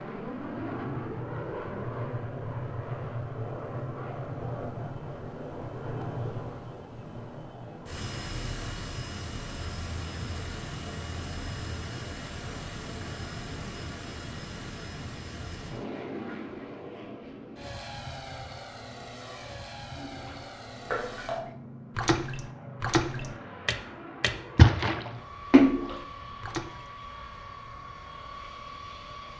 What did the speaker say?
(no speech)